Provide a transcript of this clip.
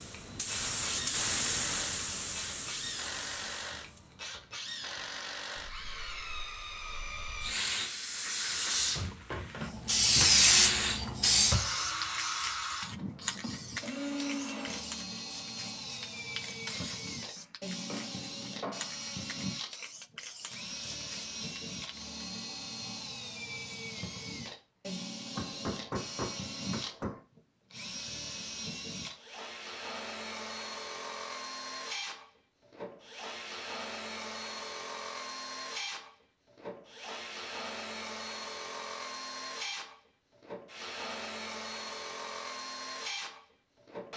(no speech)